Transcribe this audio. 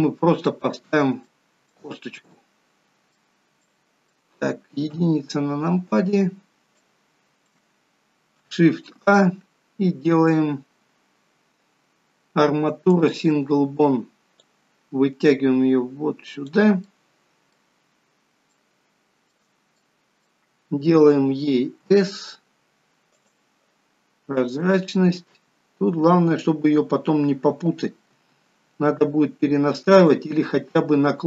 мы просто поставим косточку. Так, единица на нампаде. Shift-A и делаем арматура Single Bond. Вытягиваем ее вот сюда. Делаем ей S. Прозрачность. Тут главное, чтобы ее потом не попутать. Надо будет перенастраивать или хотя бы наклон.